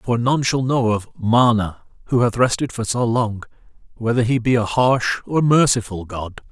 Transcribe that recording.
For none shall know of Mana, who hath rested for so long, whether he be a harsh or merciful God.